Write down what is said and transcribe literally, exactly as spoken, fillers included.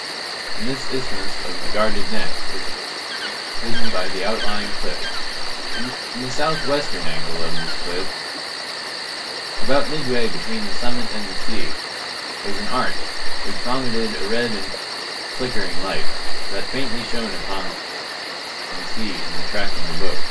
In this isthmus of the guarded neck is hidden by the outlying cliff. In, in the southwestern angle of this cliff, about midway between the summit and the sea, is an arch which vomited a red and flickering light that faintly shone upon the sea in the track of the boat.